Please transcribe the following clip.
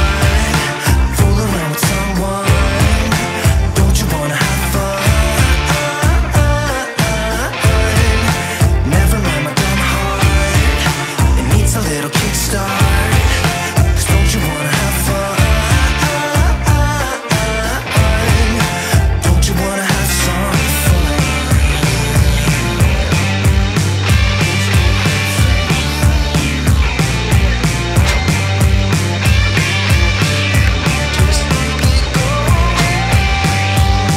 (no speech)